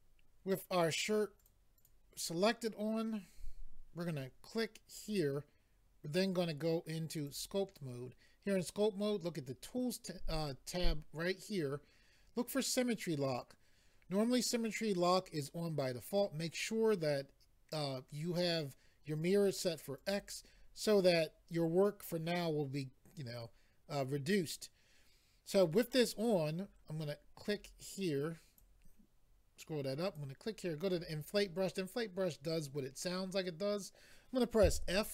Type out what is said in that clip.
with our shirt selected on, we're going to click here. We're then going to go into sculpt mode. Here in sculpt mode, look at the tools tab right here. Look for symmetry lock. Normally symmetry lock is on by default. Make sure that you have your mirror set for X so that your work for now will be, reduced. So with this on, I'm going to click here, scroll that up. I'm going to click here, go to the inflate brush. The inflate brush does what it sounds like it does. I'm going to press F